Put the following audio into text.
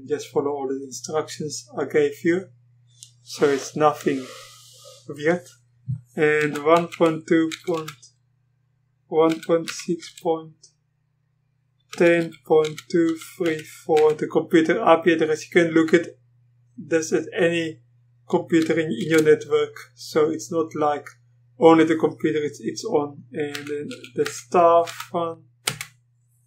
Just follow all the instructions I gave you. So it's nothing weird. And 1.2.1.6.10.234, the computer IP address. You can look at this at any computer in your network. So it's not like only the computer it's on. And then the star fun